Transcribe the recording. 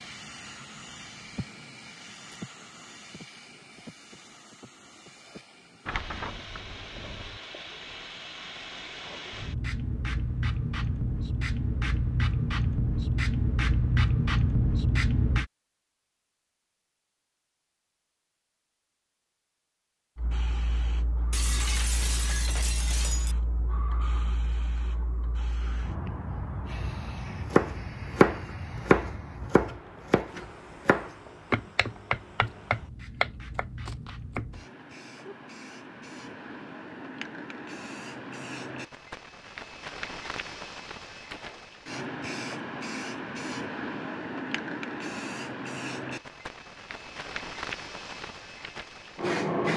(no speech)